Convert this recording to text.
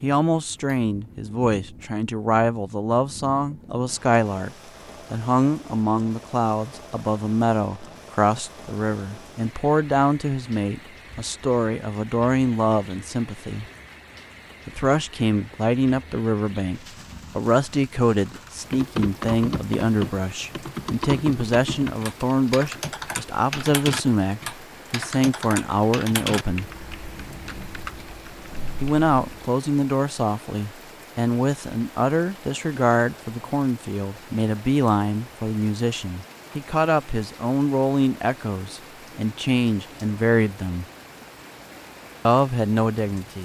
He almost strained his voice, trying to rival the love song of a skylark that hung among the clouds above a meadow across the river, and poured down to his mate a story of adoring love and sympathy. The thrush came gliding up the riverbank, a rusty-coated, sneaking thing of the underbrush, and taking possession of a thorn bush just opposite of the sumac, he sang for an hour in the open. He went out, closing the door softly, and with an utter disregard for the cornfield, made a beeline for the musician. He caught up his own rolling echoes and changed and varied them. Love had no dignity.